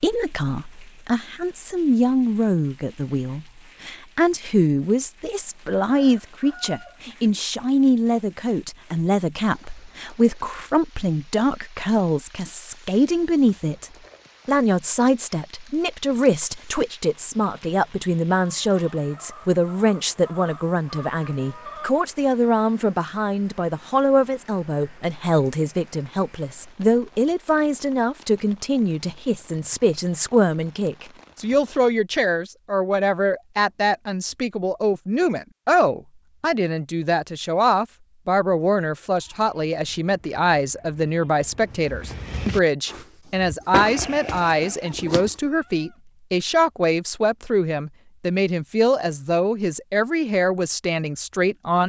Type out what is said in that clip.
In the car, a handsome young rogue at the wheel. And who was this blithe creature in shiny leather coat and leather cap, with crumpling dark curls cascading beneath it? Lanyard sidestepped, nipped a wrist, twitched it smartly up between the man's shoulder blades with a wrench that won a grunt of agony, caught the other arm from behind by the hollow of its elbow, and held his victim helpless, though ill-advised enough to continue to hiss and spit and squirm and kick. So you'll throw your chairs, or whatever, at that unspeakable oaf Newman. Oh, I didn't do that to show off. Barbara Warner flushed hotly as she met the eyes of the nearby spectators. Bridge. And as eyes met eyes and she rose to her feet, a shockwave swept through him that made him feel as though his every hair was standing straight on